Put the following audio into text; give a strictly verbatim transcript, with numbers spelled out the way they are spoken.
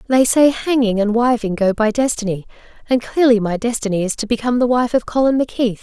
They say hanging and wiving go by destiny, and clearly my destiny is to become the wife of Colin McKeith.